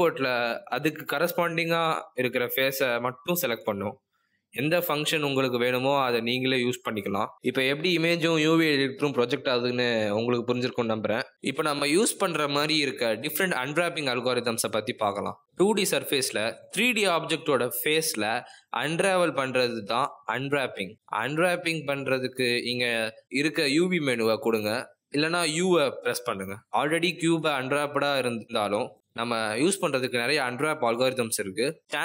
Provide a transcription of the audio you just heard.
அதுக்கு கரஸ்பாண்டிங்கா இருக்கிற ஃபேஸை மட்டும் செலக்ட் பண்ணும். எந்த ஃபங்க்ஷன் உங்களுக்கு வேணுமோ அதை நீங்களே யூஸ் பண்ணிக்கலாம். இப்போ எப்படி இமேஜும் யூவி எடிட்டரும் ப்ரொஜெக்ட் ஆகுதுன்னு உங்களுக்கு புரிஞ்சிருக்கும்னு நம்புறேன். இப்போ நம்ம யூஸ் பண்ணுற மாதிரி இருக்க டிஃப்ரெண்ட் அன்ராப்பிங் அல்காரிதம்ஸை பற்றி பார்க்கலாம். 2D சர்ஃபேஸில் 3D ஆப்ஜெக்டோட ஃபேஸில் அன்ராவல் பண்ணுறது தான் அன்ராப்பிங். அன்ராப்பிங் பண்ணுறதுக்கு இங்கே இருக்க யூவி மெனுவை கொடுங்க, இல்லைனா யூவை ப்ரெஸ் பண்ணுங்க. ஆல்ரெடி கியூபை அன்ராப்டாக இருந்தாலும் நம்ம யூஸ் பண்ணுறதுக்கு நிறைய அன்ராப் அல்காரிதம்ஸ் இருக்குது.